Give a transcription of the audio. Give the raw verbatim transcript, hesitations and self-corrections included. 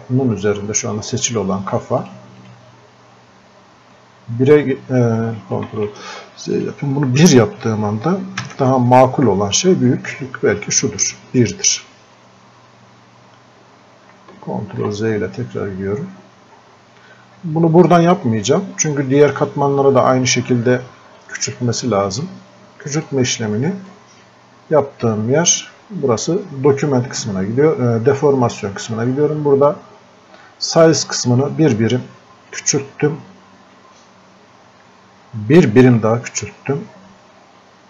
mum üzerinde şu anda seçili olan kafa. bire e, kontrol Z yapayım. Bunu bir yaptığım anda daha makul olan şey büyüklük belki şudur. birdir. kontrol Z ile tekrar gidiyorum. Bunu buradan yapmayacağım. Çünkü diğer katmanlara da aynı şekilde küçültmesi lazım. Küçültme işlemini yaptığım yer burası. Document kısmına gidiyor. E, deformasyon kısmına gidiyorum. Burada size kısmını bir birim küçülttüm. Bir birim daha küçülttüm.